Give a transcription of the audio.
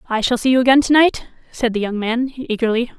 "I shall see you again tonight?" said the young man, eagerly.